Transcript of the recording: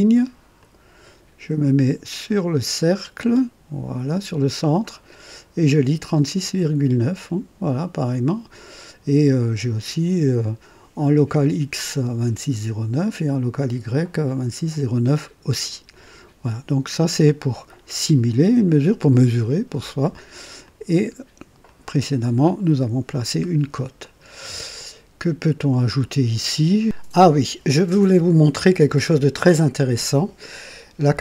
Je me mets sur le cercle, voilà, sur le centre, et je lis 36,9, hein, voilà, pareillement. Et j'ai aussi en local X 26,09 et en local Y 26,09 aussi. Voilà, donc ça c'est pour simuler une mesure, pour mesurer pour soi. Et précédemment, nous avons placé une cote. Que peut-on ajouter ici? Ah oui, je voulais vous montrer quelque chose de très intéressant.